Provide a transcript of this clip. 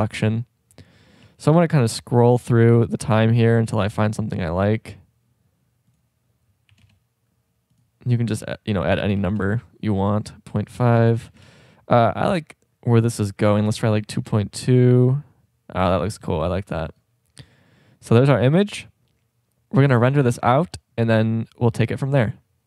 selection. So I'm going to kind of scroll through the time here until I find something I like. You can just, add any number you want. 0.5. I like where this is going. Let's try like 2.2. Oh, that looks cool. I like that. So there's our image. We're going to render this out, and then we'll take it from there.